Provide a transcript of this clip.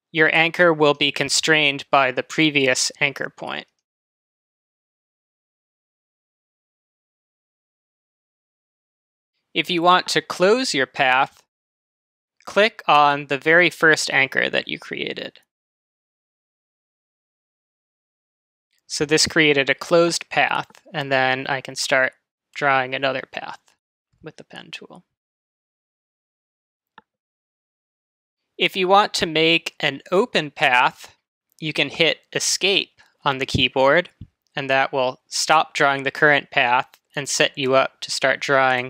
your anchor will be constrained by the previous anchor point. If you want to close your path, click on the very first anchor that you created. So this created a closed path, and then I can start drawing another path with the pen tool. If you want to make an open path, you can hit Escape on the keyboard, and that will stop drawing the current path and set you up to start drawing